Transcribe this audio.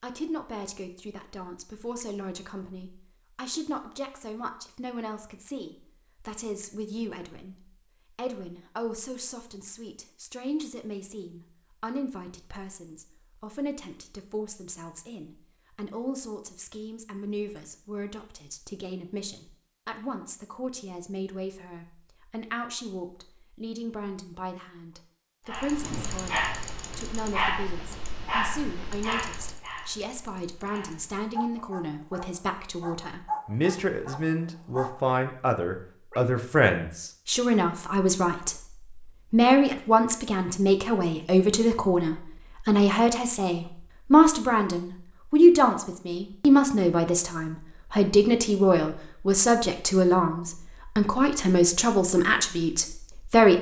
I could not bear to go through that dance before so large a company. I should not object so much if no one else could see, that is, with you, Edwin. Edwin, oh, so soft and sweet, strange as it may seem, uninvited persons often attempted to force themselves in, and all sorts of schemes and manoeuvres were adopted to gain admission. At once the courtiers made way for her, and out she walked, leading Brandon by the hand. The princess, however, took none of the bidders, and soon, I noticed, she espied Brandon standing in the corner with his back toward her. Mr. Esmond will find other friends. Sure enough, I was right. Mary at once began to make her way over to the corner, and I heard her say, "Master Brandon, will you dance with me?" You must know by this time her dignity royal was subject to alarms, and quite her most troublesome attribute, very